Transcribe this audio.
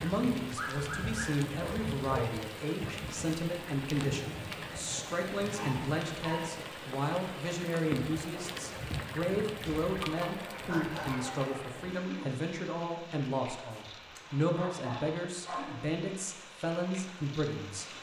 Among these was to be seen every variety of age, sentiment, and condition. Striplings and blenched heads, wild, visionary enthusiasts, brave, heroic men who, in the struggle for freedom, had ventured all and lost all. Nobles and beggars, bandits, felons, and brigands,